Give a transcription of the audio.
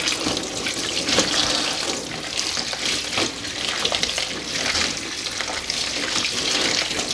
(no speech)